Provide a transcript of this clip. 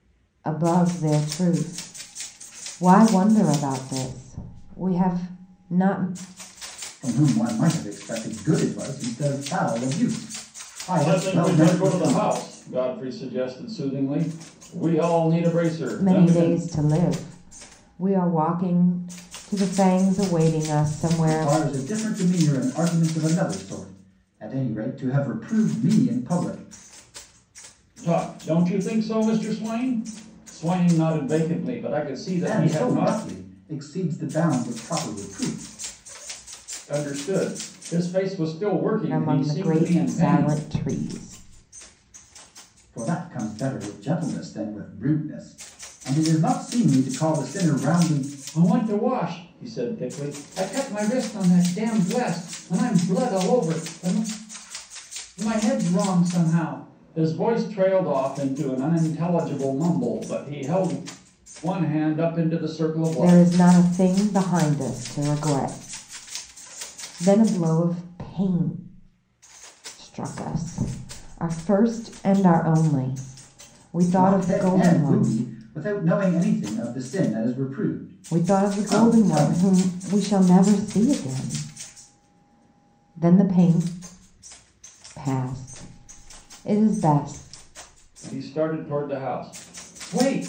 above their truth. Why wonder about this? We have not... From whom one might have expected good advice instead of foul abuse. I think we better go to the house, Godfrey suggested soothingly. We all need a bracer. Many days to live. We are walking to the fangs awaiting us somewhere. There is a different demeanor and arguments of another sort. At any rate, to have reproved me in public. Don't you think so, Mr. Swain? Swain nodded vacantly, but I could see that he had not exceeds the bounds of proper reproof. Understood. His face was still working among the great and silent trees. For that comes better with gentleness than with rudeness. And it is not seemly to call the sinner roundly. I want to wash, he said thickly. I cut my wrist on that damned blast, and I'm blood all over. My head's wrong somehow. His voice trailed off into an unintelligible mumble, but he held one hand up into the circle of light. There is not a thing behind us to regret. Then a blow of pain struck us, our first and our only. We thought of the golden one, without knowing anything of the sin that is reproved. We thought of the golden one, whom we shall never see again. Then the pain passed. It is best. He started toward the house. Wait!